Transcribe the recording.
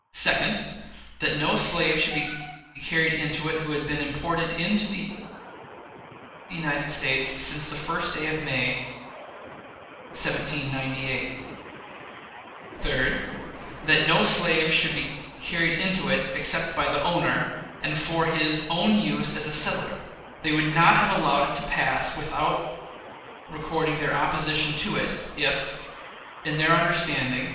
Second, that no slave should be carried into it who had been imported into the United States since the first day of May, 1798. Third, that no slave should be carried into it except by the owner and for his own use as a settler. They would not have allowed it to pass without recording their opposition to it if, in their understanding,